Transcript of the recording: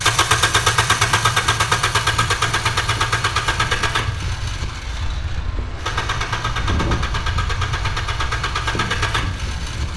(no speech)